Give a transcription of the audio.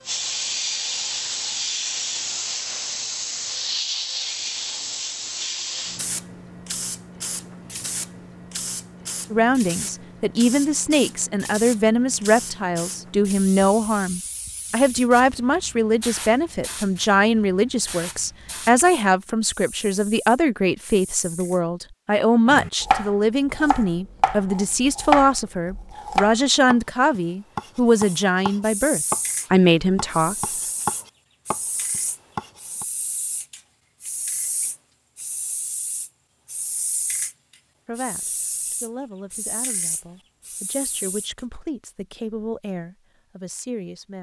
Surroundings that even the snakes and other venomous reptiles do him no harm. I have derived much religious benefit from Jain religious works, as I have from scriptures of the other great faiths of the world. I owe much to the living company of the deceased philosopher Rajachand Kavi, who was a Jain by birth. I made him talk. Cravat to the level of his Adam's apple, a gesture which completes the capable air of a serious man.